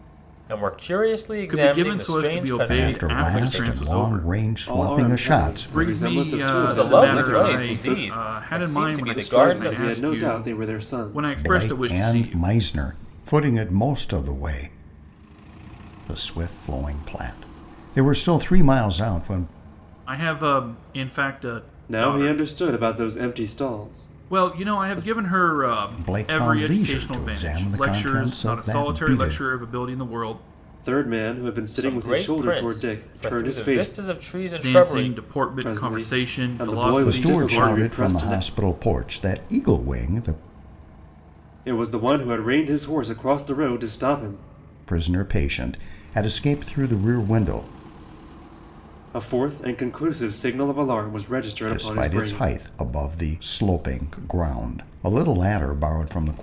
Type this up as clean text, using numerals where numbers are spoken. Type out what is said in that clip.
and we're curiously examining the strange country. After last long-range swapping of shots, brings me to the matter I had in mind when I started and asked you, when I expressed a wish to see you. Meisner, footing it most of the way. The swift-flowing Platte. They were still 3 miles out when... I have, in fact, Now he understood about those empty stalls. Well, you know, I have given her every educational advantage. Lectures, not a solitary lecturer of ability in the world. Third man, who had been sitting with his shoulder toward Dick, turned his face. Vistas of trees and dancing, deportment, conversation, philosophy. The steward shouted from the hospital porch that Eagle Wing, It was the one who had reined his horse across the road to stop him. Prisoner patient had escaped through the rear window. A fourth and conclusive signal of alarm was registered upon his brain. Despite its height above the sloping ground. A little ladder borrowed from the